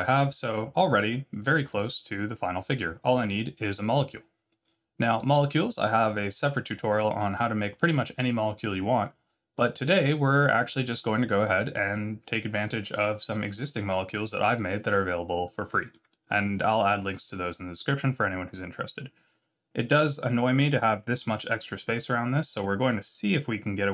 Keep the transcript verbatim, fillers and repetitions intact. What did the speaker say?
I have, so already very close to the final figure. All I need is a molecule. Now, molecules, I have a separate tutorial on how to make pretty much any molecule you want, but today we're actually just going to go ahead and take advantage of some existing molecules that I've made that are available for free. And I'll add links to those in the description for anyone who's interested. It does annoy me to have this much extra space around this, so we're going to see if we can get